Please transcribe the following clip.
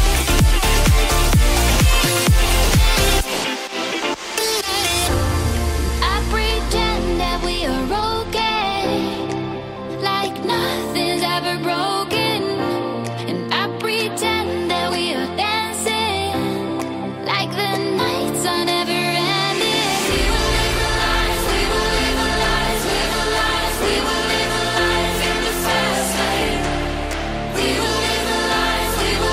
(no speech)